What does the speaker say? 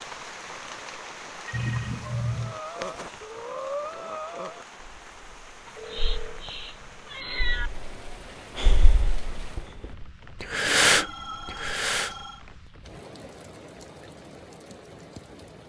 (no speech)